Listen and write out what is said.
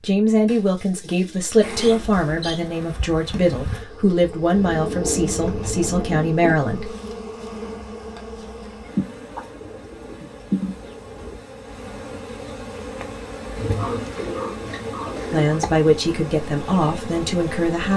James Andy Wilkins gave the slip to a farmer by the name of George Biddle, who lived 1 mile from Cecil County, Maryland. Plans by which he could get them off, then to incur the